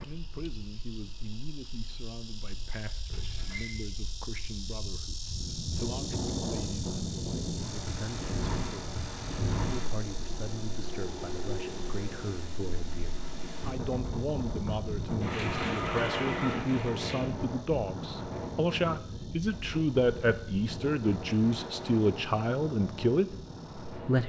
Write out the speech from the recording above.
In prison, he was immediately surrounded by pastors, members of Christian brotherhoods, philanthropic ladies, and the like. It was then concert over, and the whole party were suddenly disturbed by the rush of a great herd of royal deer. I don't want the mother to embrace the oppressor who threw her son to the dogs. Alyosha, is it true that at Easter the Jews steal a child and kill it? Let